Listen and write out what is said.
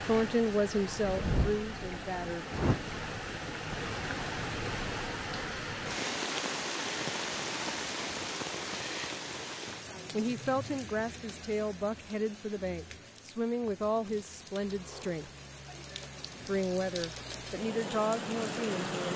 Thornton was himself bruised and battered. When he felt him grasp his tail, Buck headed for the bank, swimming with all his splendid strength. Spring weather, but neither dog nor human were